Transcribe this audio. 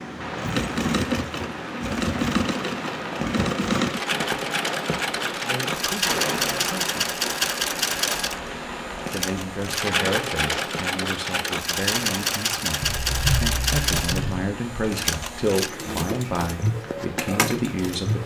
And yourself was very neat and smart, and everyone admired and praised her, till by and by it came to the ears of the